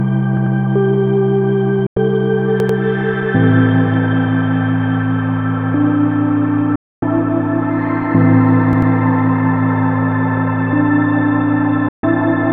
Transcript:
(no speech)